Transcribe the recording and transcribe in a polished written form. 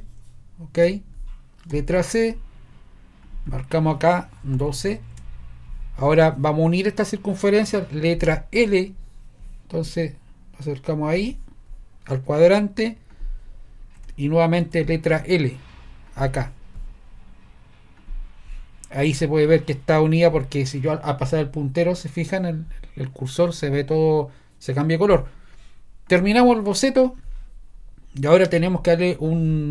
Ok, letra C, marcamos acá 12. Ahora vamos a unir esta circunferencia, letra L, entonces acercamos ahí al cuadrante y nuevamente letra L acá. Ahí se puede ver que está unida, porque si yo al pasar el puntero, se fijan, el cursor se ve todo, se cambia de color. Terminamos el boceto y ahora tenemos que darle un